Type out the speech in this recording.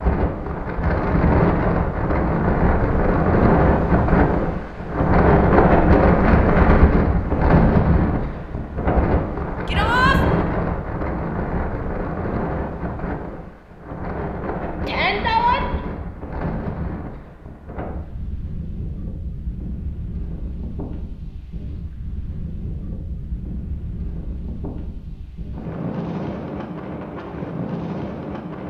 (no speech)